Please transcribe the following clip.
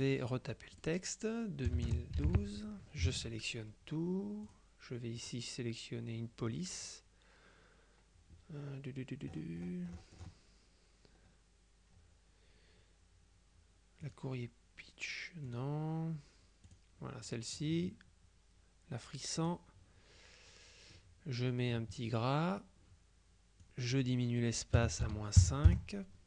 vais retaper le texte, 2012, je sélectionne tout, je vais ici sélectionner une police. La courrier pitch, non. Voilà, celle-ci. La frissant. Je mets un petit gras. Je diminue l'espace à -5